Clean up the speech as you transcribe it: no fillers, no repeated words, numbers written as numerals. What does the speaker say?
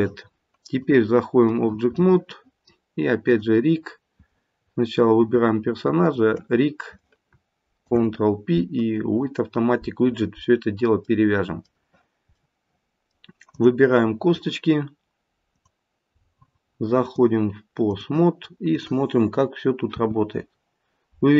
Теперь заходим в Object Mode и опять же Rig. Сначала выбираем персонажа, Rig, Ctrl-P и With Automatic Widget. Все это дело перевяжем. Выбираем косточки. Заходим в Pose Mode и смотрим, как все тут работает.